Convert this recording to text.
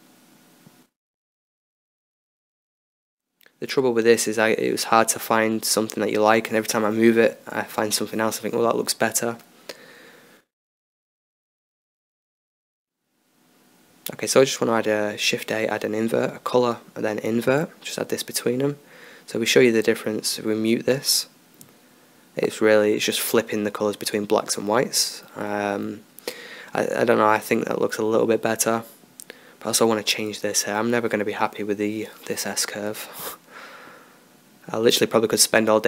The trouble with this is it was hard to find something that you like, and every time I move it I find something else. I think, well, that looks better. Okay, so I just want to add a Shift A, add an invert, a colour, and then invert. Just add this between them. So we show you the difference. If we mute this, it's just flipping the colours between blacks and whites. I don't know, I think that looks a little bit better. But I also want to change this here. I'm never going to be happy with this S-curve. I literally probably could spend all day